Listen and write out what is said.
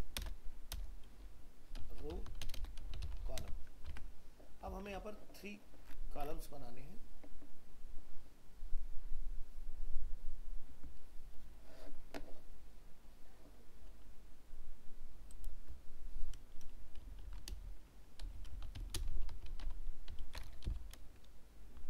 Row column. अब हमें यहाँ पर 3 कॉलम्स बनाने हैं।